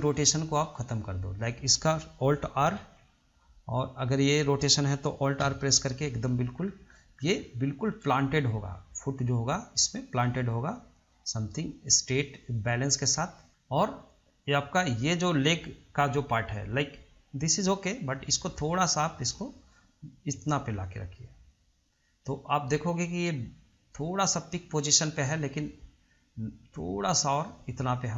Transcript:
Rotation को आप ख़त्म कर दो। लाइक इसका ऑल्ट आर, और अगर ये रोटेशन है तो ऑल्ट आर प्रेस करके एकदम बिल्कुल ये बिल्कुल प्लांटेड होगा, फुट जो होगा इसमें प्लांटेड होगा समथिंग स्ट्रेट बैलेंस के साथ। और ये आपका ये जो लेग का जो पार्ट है like this is okay, but इसको थोड़ा सा आप इसको इतना पे ला के रखिए तो आप देखोगे कि ये थोड़ा सा पिक पोजीशन पे है, लेकिन थोड़ा सा और इतना पे हम